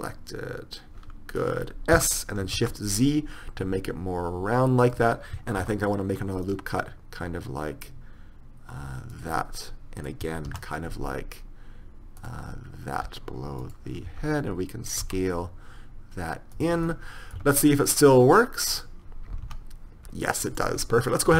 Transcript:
selected. Good. S and then Shift Z to make it more round like that. And I think I want to make another loop cut kind of like that. And again, kind of like that below the head, and we can scale that in. Let's see if it still works. Yes, it does. Perfect. Let's go ahead